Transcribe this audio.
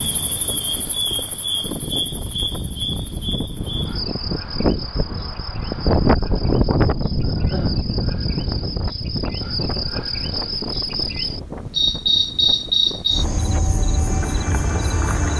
(no speech)